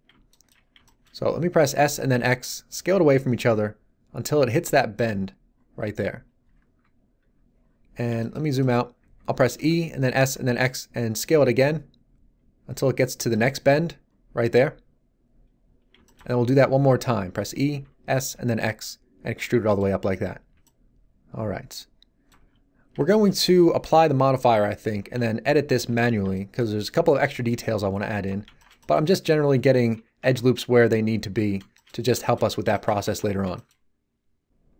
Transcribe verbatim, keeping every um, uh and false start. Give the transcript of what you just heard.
So let me press S and then X, scale it away from each other until it hits that bend right there. And let me zoom out. I'll press E and then S and then X and scale it again until it gets to the next bend right there. And we'll do that one more time. Press E, S, and then X, and extrude it all the way up like that. All right. We're going to apply the modifier, I think, and then edit this manually because there's a couple of extra details I want to add in. But I'm just generally getting edge loops where they need to be to just help us with that process later on.